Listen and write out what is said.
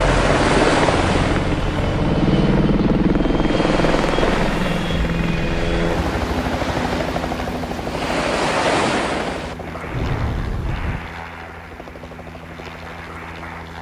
(no speech)